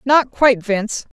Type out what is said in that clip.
Not quite, Vince.